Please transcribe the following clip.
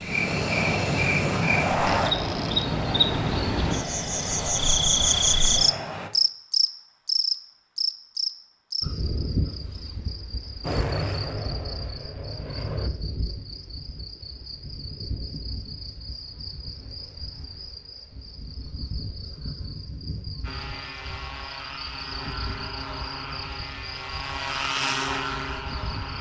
(no speech)